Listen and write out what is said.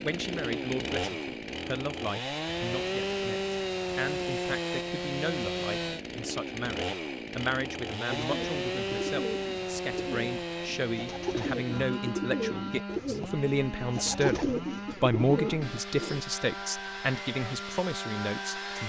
When she married Lord Griffith, her love life had not yet commenced, and, in fact, there could be no love life in such a marriage. A marriage with a man much older than herself, scatterbrained, showy, and having no intellectual gifts. £500,000 sterling by mortgaging his different estates and giving his promissory notes to